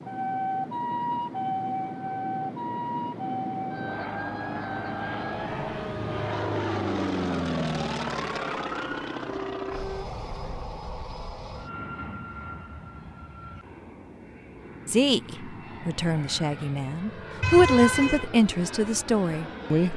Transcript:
"See," returned the Shaggy Man, who had listened with interest to the story. "We